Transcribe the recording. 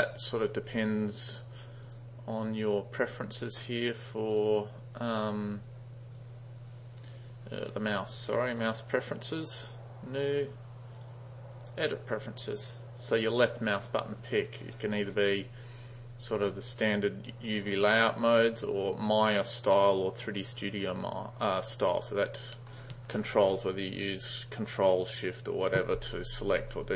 That sort of depends on your preferences here for the mouse. Mouse preferences, new, edit preferences. So your left mouse button pick, it can either be sort of the standard UV layout modes or Maya style or 3D Studio style. So that controls whether you use Control Shift or whatever to select or